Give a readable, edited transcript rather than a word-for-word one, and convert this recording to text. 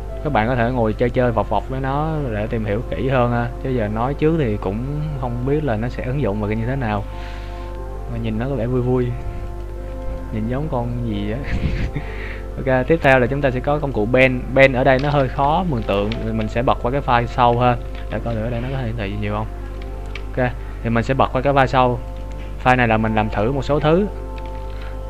Các bạn có thể ngồi chơi vọc với nó để tìm hiểu kỹ hơn ha. Chứ giờ nói trước thì cũng không biết là nó sẽ ứng dụng vào cái như thế nào. Mà nhìn nó có vẻ vui, nhìn giống con gì á. Ok, tiếp theo là chúng ta sẽ có công cụ pen. Pen ở đây nó hơi khó mường tượng, mình sẽ bật qua cái file sau ha, để coi thử ở đây nó có hiển thị gì nhiều không. Ok, thì mình sẽ bật qua cái file sau. File này là mình làm thử một số thứ.